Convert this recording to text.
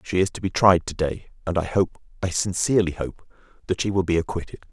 She is to be tried today, and I sincerely hope, that she will be acquitted.